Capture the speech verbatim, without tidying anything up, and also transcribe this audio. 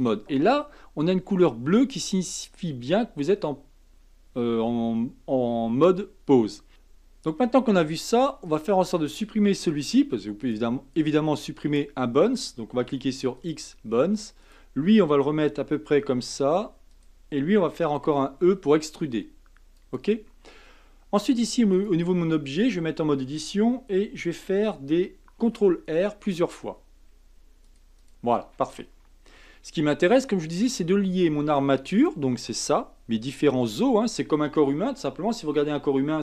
mode. Et là, on a une couleur bleue qui signifie bien que vous êtes en, euh, en, en mode pause. Donc maintenant qu'on a vu ça, on va faire en sorte de supprimer celui-ci, parce que vous pouvez évidemment, évidemment supprimer un bounce. Donc on va cliquer sur X bounce. Lui, on va le remettre à peu près comme ça. Et lui, on va faire encore un E pour extruder. OK? Ensuite, ici, au niveau de mon objet, je vais mettre en mode édition et je vais faire des contrôle R plusieurs fois. Voilà, parfait. Ce qui m'intéresse, comme je disais, c'est de lier mon armature, donc c'est ça, mes différents os, hein, c'est comme un corps humain, tout simplement. Si vous regardez un corps humain,